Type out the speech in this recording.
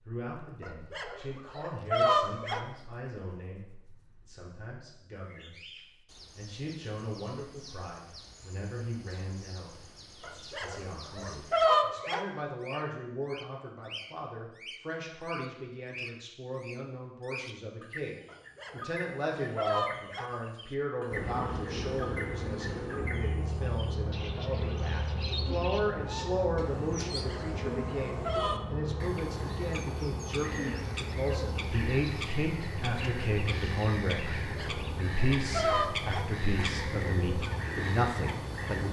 Throughout the day, she'd call Harry sometimes by his own name, sometimes Governor, and she had shown a wonderful pride whenever he ran down, as he often did. Inspired by the large reward offered by the father, fresh parties began to explore the unknown portions of the cave. Lieutenant Leffingwell and Carnes peered over the doctor's shoulders as he recreated his films in a developing bath. Slower and slower the motion of the creature became, and its movements again became jerky and convulsive. He ate cake after cake of the cornbread, and piece after piece of the meat, with nothing but